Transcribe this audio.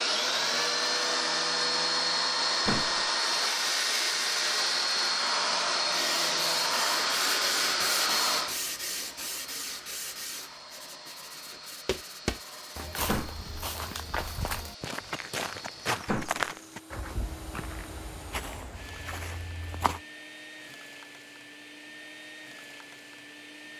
(no speech)